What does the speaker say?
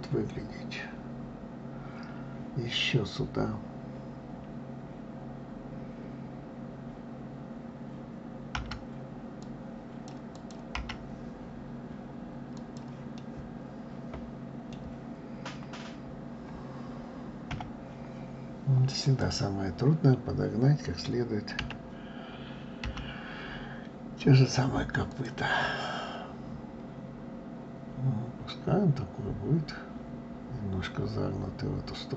выглядеть. Еще сюда. Всегда самое трудное подогнать как следует те же самые копыта. Пускай он такой будет немножко загнутый в эту сторону.